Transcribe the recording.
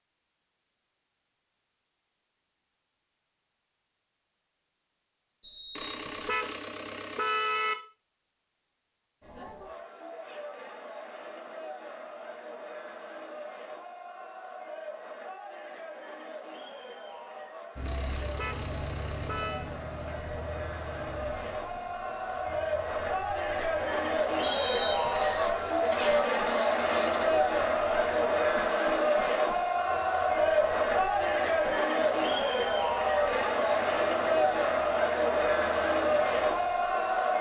(no speech)